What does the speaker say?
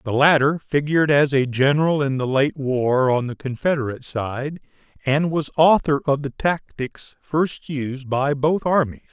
The latter figured as a general in the late war on the Confederate side and was author of the tactics first used by both armies.